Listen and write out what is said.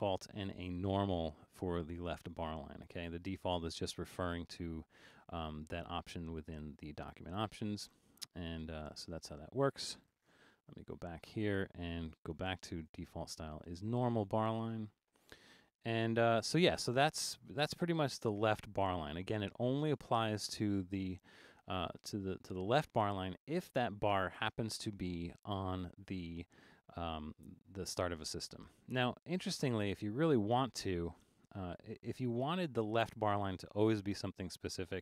default and a normal for the left bar line. Okay, the default is just referring to that option within the document options, and so that's how that works. Let me go back here and go back to default style is normal bar line. And so yeah, so that's pretty much the left bar line. Again, it only applies to the left bar line if that bar happens to be on the start of a system. Now, interestingly, if you really want to, if you wanted the left bar line to always be something specific,